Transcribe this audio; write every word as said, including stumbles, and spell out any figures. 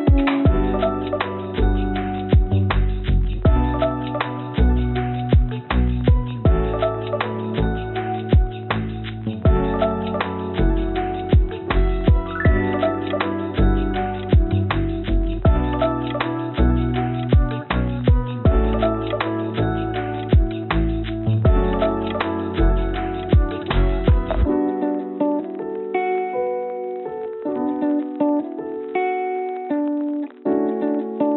(no speech)